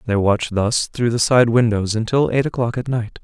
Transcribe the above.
They watched thus through the side windows until 8 o'clock at night.